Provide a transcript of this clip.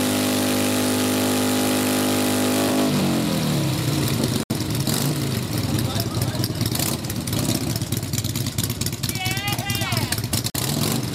(no speech)